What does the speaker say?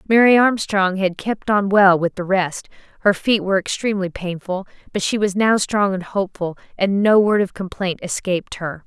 Mary Armstrong had kept on well with the rest. Her feet were extremely painful, but she was now strong and hopeful, and no word of complaint escaped her.